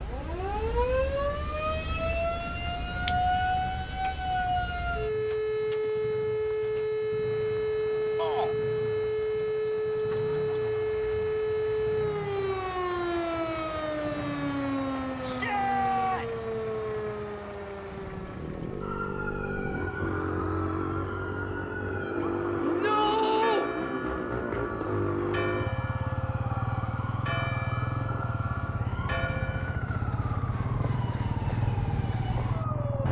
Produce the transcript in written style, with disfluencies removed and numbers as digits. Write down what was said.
(no speech)